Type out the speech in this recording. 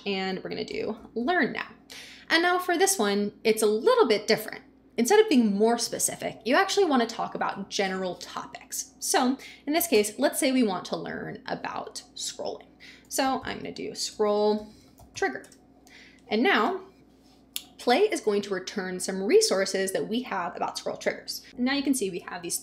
and we're gonna do learn now. And now for this one, it's a little bit different. Instead of being more specific, you actually want to talk about general topics. So in this case, let's say we want to learn about scrolling. So I'm going to do scroll trigger. And now Play is going to return some resources that we have about scroll triggers. And now you can see we have these